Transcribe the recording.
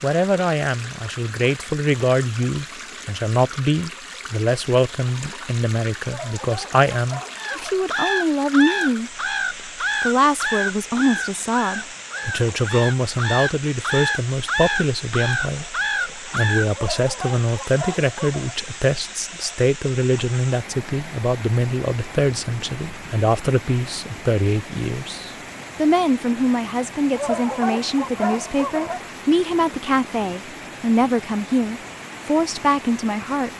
Wherever I am, I shall gratefully regard you, and shall not be the less welcomed in America, because I am... If you would only love me. The last word was almost a sob. The Church of Rome was undoubtedly the first and most populous of the empire, and we are possessed of an authentic record which attests the state of religion in that city about the middle of the 3rd century, and after a peace of 38 years. The men from whom my husband gets his information for the newspaper meet him at the cafe, and never come here, forced back into my heart